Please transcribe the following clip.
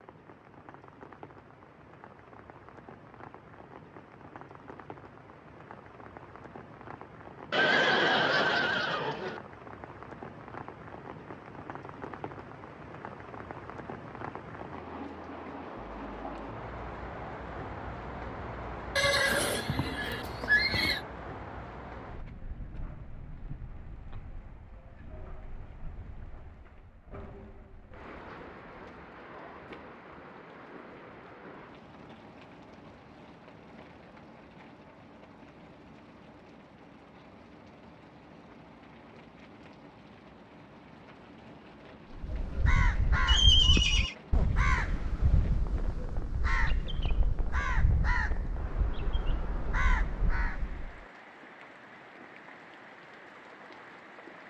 (no speech)